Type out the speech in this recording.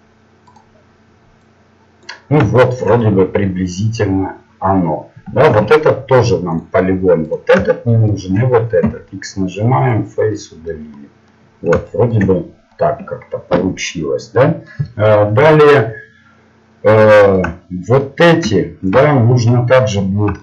Ну вот, вроде бы приблизительно оно. Да, вот этот тоже нам полигон. Вот этот не нужен и вот этот. X нажимаем, Face удалили. Вот, вроде бы так как-то получилось. Да? Далее, вот эти, да, нужно также будет